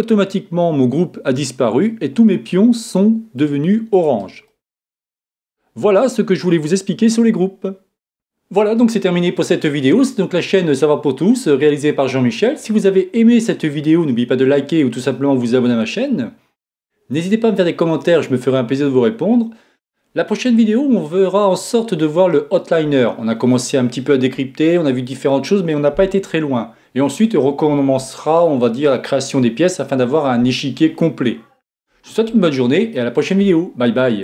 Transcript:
Automatiquement, mon groupe a disparu et tous mes pions sont devenus orange. Voilà ce que je voulais vous expliquer sur les groupes. Voilà, donc c'est terminé pour cette vidéo. C'est donc la chaîne Savoir pour tous, réalisée par Jean-Michel. Si vous avez aimé cette vidéo, n'oubliez pas de liker ou tout simplement vous abonner à ma chaîne. N'hésitez pas à me faire des commentaires, je me ferai un plaisir de vous répondre. La prochaine vidéo, on verra en sorte de voir le hotliner. On a commencé un petit peu à décrypter, on a vu différentes choses, mais on n'a pas été très loin. Et ensuite, on recommencera, on va dire, la création des pièces afin d'avoir un échiquier complet. Je vous souhaite une bonne journée et à la prochaine vidéo. Bye bye.